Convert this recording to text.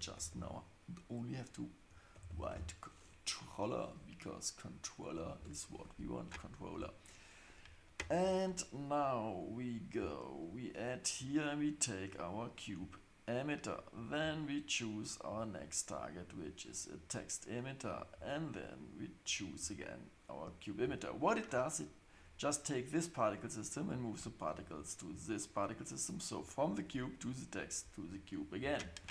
just now only have to write controller, because controller is what we want, controller. And now we add here and we take our cube emitter. Then we choose our next target, which is a text emitter, and then we choose again our cube emitter. What it does, it just takes this particle system and moves the particles to this particle system, so from the cube to the text to the cube again.